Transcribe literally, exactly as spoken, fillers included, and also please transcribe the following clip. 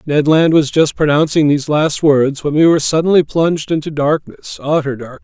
Ned Land was just pronouncing these last words when we were suddenly plunged into darkness, utter darkness.